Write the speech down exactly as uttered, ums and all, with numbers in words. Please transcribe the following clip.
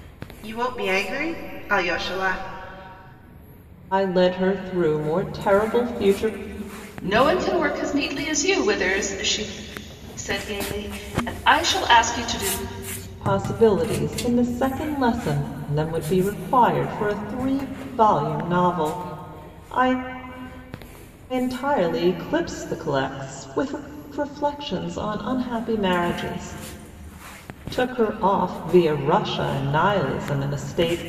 You won't be angry, Alyosha laughed. I led her through more terrible future. No one can work as neatly as you, Withers, she said gaily, and I shall ask you to do possibilities in the second lesson than would be required for a three-volume novel. I entirely eclipsed the collects with reflections on unhappy marriages. Took her off via Russia and nihilism in a state